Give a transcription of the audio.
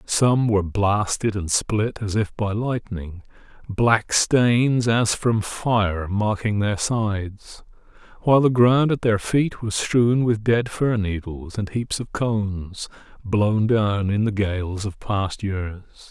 Some were blasted and split as if by lightning, black stains as from fire marking their sides, while the ground at their feet was strewn with dead fir needles and heaps of cones, blown down in the gales of past years.